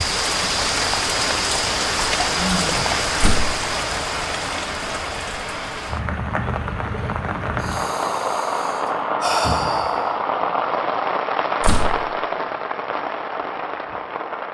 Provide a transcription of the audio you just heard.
(no speech)